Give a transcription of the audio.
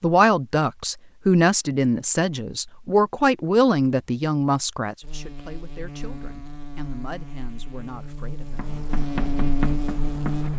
The wild ducks, who nested in the sedges, were quite willing that the young muskrats should play with their children, and the mud hens were not afraid of them.